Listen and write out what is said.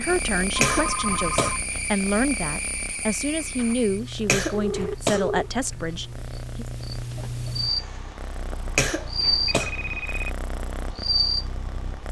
her turn, she questioned Joseph and learned that, as soon as he knew she was going to settle at Testbridge,